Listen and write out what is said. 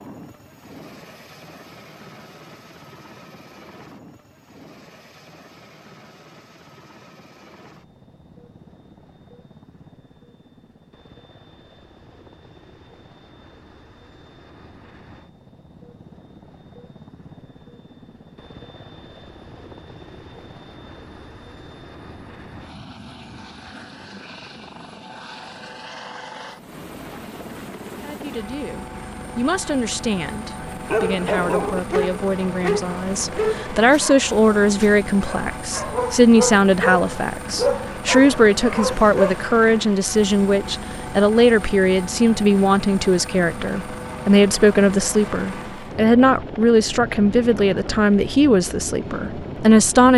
To do. You must understand, began Howard abruptly, avoiding Graham's eyes, that our social order is very complex. Sidney sounded Halifax. Shrewsbury took his part with a courage and decision which, at a later period, seemed to be wanting to his character, and they had spoken of the sleeper. It had not really struck him vividly at the time that he was the sleeper. An astonished